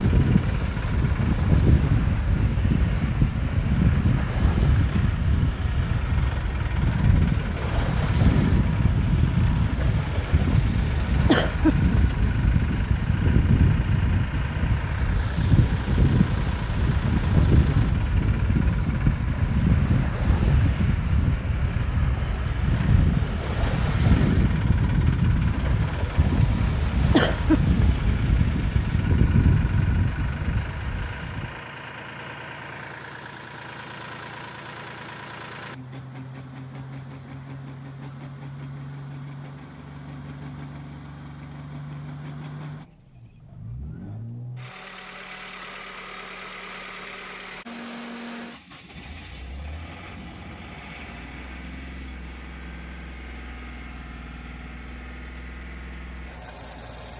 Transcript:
(no speech)